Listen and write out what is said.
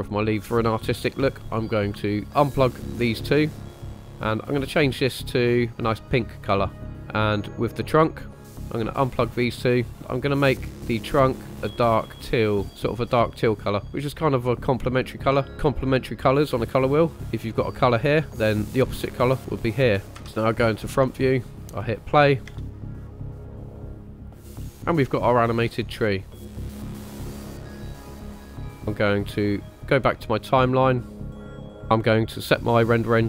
of my leaves for an artistic look, I'm going to unplug these two, and I'm going to change this to a nice pink colour. And with the trunk, I'm going to unplug these two. I'm going to make the trunk a dark teal, sort of a dark teal colour, which is kind of a complementary colour. Complementary colours on a colour wheel. If you've got a colour here, then the opposite colour would be here. So now I go into front view, I hit play, and we've got our animated tree. I'm going to go back to my timeline. I'm going to set my render engine